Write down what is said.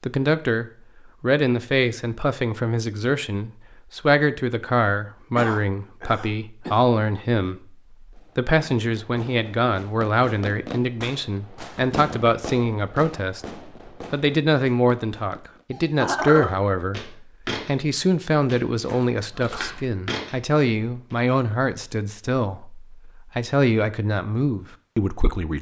The conductor, red in the face and puffing from his exertion, swaggered through the car, muttering, "Puppy, I'll learn him." The passengers, when he had gone, were loud in their indignation, and talked about singing a protest, but they did nothing more than talk. It did not stir, however, and he soon found that it was only a stuffed skin. I tell you, my own heart stood still. I tell you, I could not move. It would quickly